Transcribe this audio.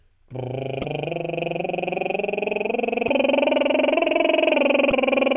(no speech)